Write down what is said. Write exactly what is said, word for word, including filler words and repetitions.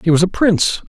He was a prince